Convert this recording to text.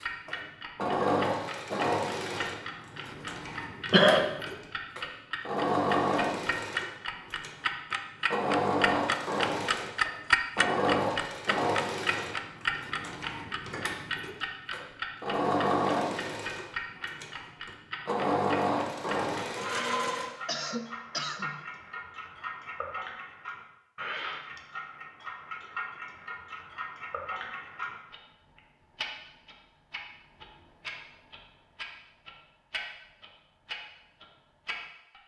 (no speech)